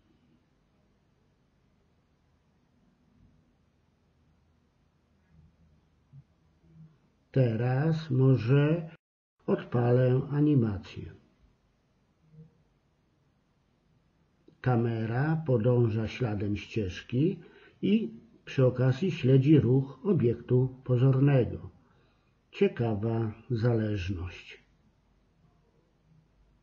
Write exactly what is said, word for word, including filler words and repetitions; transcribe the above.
Teraz może odpalę animację. Kamera podąża śladem ścieżki i przy okazji śledzi ruch obiektu pozornego. Ciekawa zależność.